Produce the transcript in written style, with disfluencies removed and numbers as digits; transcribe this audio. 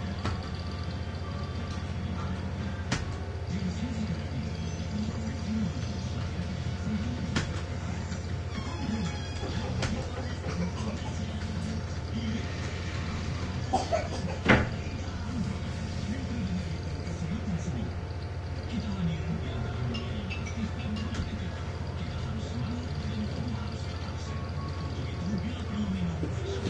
(no speech)